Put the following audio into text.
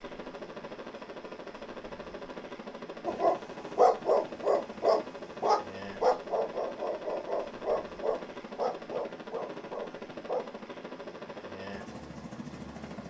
Yeah.